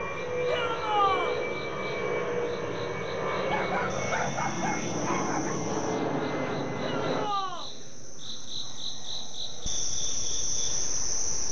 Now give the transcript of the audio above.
(no speech)